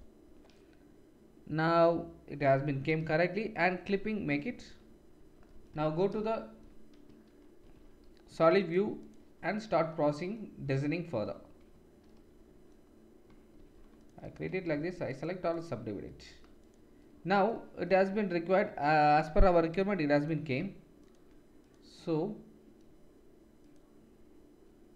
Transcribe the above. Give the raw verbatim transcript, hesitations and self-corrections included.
Now it has been came correctly, and clipping make it. Now go to the solid view and start processing designing further. I create it like this. I select all, subdivide it. Now it has been required uh, as per our requirement. It has been came. So